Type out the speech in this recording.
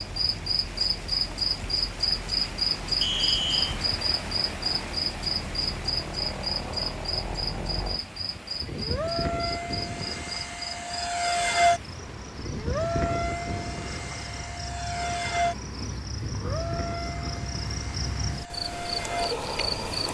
(no speech)